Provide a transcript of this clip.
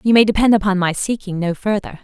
You may depend upon my seeking no further.